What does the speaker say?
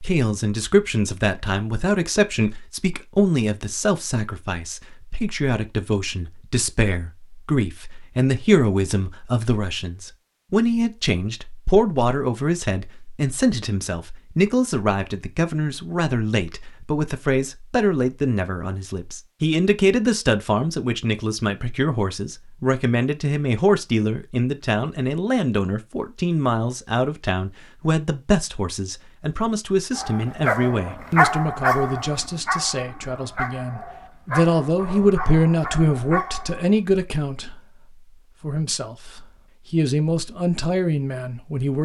Tales and descriptions of that time, without exception, speak only of the self-sacrifice, patriotic devotion, despair, grief, and the heroism of the Russians. When he had changed, poured water over his head, and scented himself, Nicholas arrived at the governor's rather late, but with the phrase, "better late than never," on his lips. He indicated the stud farms at which Nicholas might procure horses, recommended to him a horse dealer in the town and a landowner 14 miles out of town who had the best horses, and promised to assist him in every way. Mr. Micawber, the justice to say, Traddles began, that although he would appear not to have worked to any good account for himself, he is a most untiring man when he works